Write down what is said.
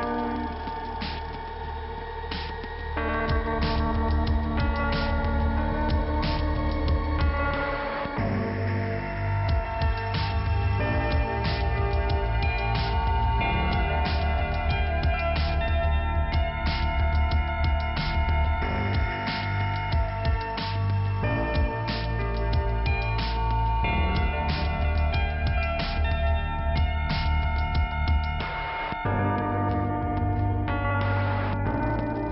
(no speech)